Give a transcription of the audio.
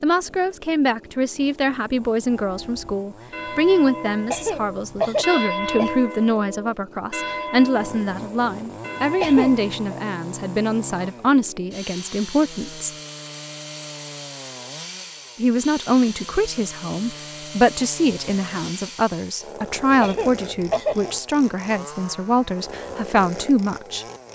The Musgroves came back to receive their happy boys and girls from school, bringing with them Mrs. Harville's little children to improve the noise of Uppercross and lessen that of Lyme. Every emendation of Anne's had been on the side of honesty against importance. He was not only to quit his home, but to see it in the hands of others, a trial of fortitude which stronger heads than Sir Walter's have found too much.